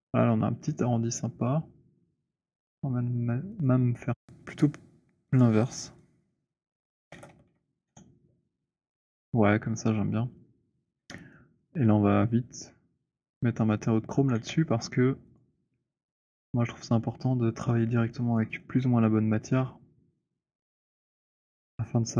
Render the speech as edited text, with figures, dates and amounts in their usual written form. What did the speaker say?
Voilà, on a un petit arrondi sympa. On va même faire plutôt l'inverse. Ouais, comme ça j'aime bien. Et là on va vite mettre un matériau de chrome là-dessus parce que moi je trouve ça important de travailler directement avec plus ou moins la bonne matière afin de savoir